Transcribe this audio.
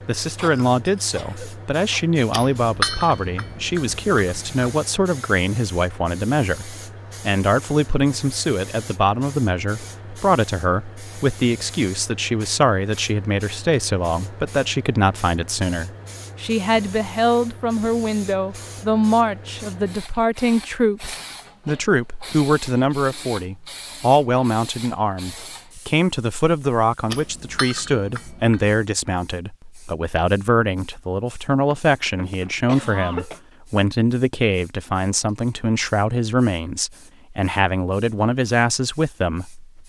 The sister-in-law did so, but as she knew Ali Baba's poverty, she was curious to know what sort of grain his wife wanted to measure, and artfully putting some suet at the bottom of the measure, brought it to her, with the excuse that she was sorry that she had made her stay so long, but that she could not find it sooner. She had beheld from her window the march of the departing troops. The troop, who were to the number of 40, all well mounted and armed, came to the foot of the rock on which the tree stood, and there dismounted, but without adverting to the little fraternal affection he had shown for him, went into the cave to find something to enshroud his remains, and having loaded one of his asses with them,